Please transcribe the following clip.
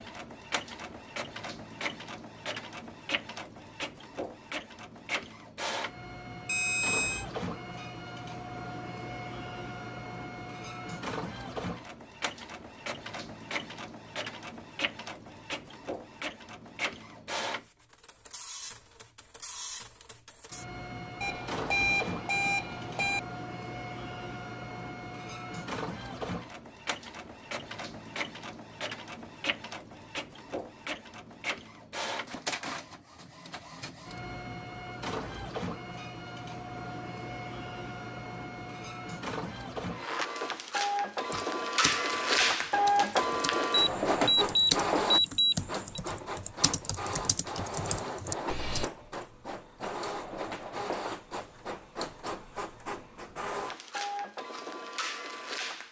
(no speech)